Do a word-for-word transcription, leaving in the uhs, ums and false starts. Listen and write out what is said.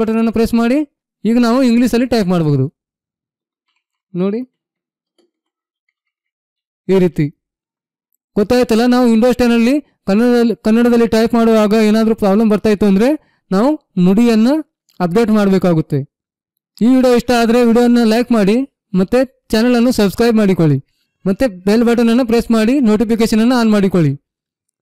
button ಅನ್ನು press ಮಾಡಿ ಈಗ ನಾವು ಇಂಗ್ಲೀಷಲ್ಲಿ ಟೈಪ್ ಮಾಡಬಹುದು ನೋಡಿ ಈ ರೀತಿ ಗೊತ್ತಾಯ್ತಲ್ಲ ನಾವು ವಿಂಡೋಸ್ ಟೆನ್ ಅಲ್ಲಿ ಕನ್ನಡದಲ್ಲಿ ಕನ್ನಡದಲ್ಲಿ ಟೈಪ್ ಮಾಡುವಾಗ ಏನಾದರೂ ಪ್ರಾಬ್ಲಮ್ ಬರ್ತಾ ಇತ್ತು ಅಂದರೆ ನಾವು ನುಡಿಯನ್ನು ಅಪ್ಡೇಟ್ ಮಾಡಬೇಕಾಗುತ್ತೆ ಈ ವಿಡಿಯೋ ಇಷ್ಟ ಆದರೆ ವಿಡಿಯೋನ ಲೈಕ್ ಮಾಡಿ ಮತ್ತು ಚಾನಲನ್ನು ಸಬ್ಸ್ಕ್ರೈಬ್ ಮಾಡಿಕೊಳ್ಳಿ ಮತ್ತು ಬೆಲ್ ಬಟನನ್ನು ಪ್ರೆಸ್ ಮಾಡಿ ನೋಟಿಫಿಕೇಷನನ್ನು ಆನ್ ಮಾಡಿಕೊಳ್ಳಿ